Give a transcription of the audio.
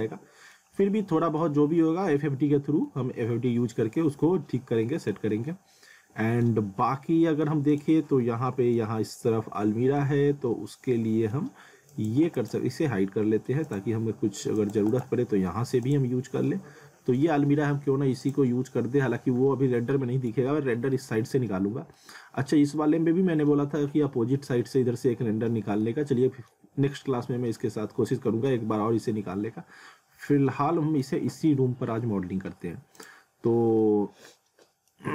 जाएगा। फिर भी थोड़ा बहुत जो भी होगा FFT के थ्रू हम FFT यूज करके उसको ठीक करेंगे, सेट करेंगे। एंड बाकी अगर हम देखें तो यहाँ पे इस तरफ अलमीरा है, तो उसके लिए हम ये कर सकते, इसे हाइड कर लेते हैं ताकि हमें कुछ अगर ज़रूरत पड़े तो यहाँ से भी हम यूज कर लें। तो ये अलमीरा हम क्यों ना इसी को यूज कर दे, हालांकि वो अभी रेंडर में नहीं दिखेगा, मैं रेंडर इस साइड से निकालूंगा। अच्छा, इस वाले में भी मैंने बोला था कि अपोजिट साइड से इधर से एक रेंडर निकालने का। चलिए नेक्स्ट क्लास में मैं इसके साथ कोशिश करूंगा एक बार और इसे निकालने का। फिलहाल हम इसे इसी रूम पर आज मॉडलिंग करते हैं। तो